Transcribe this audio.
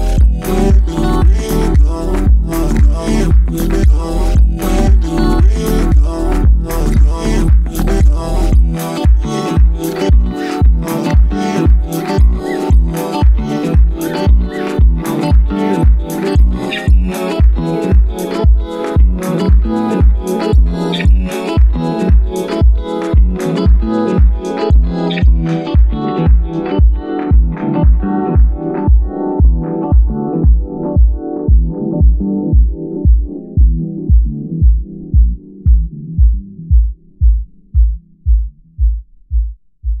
(no speech)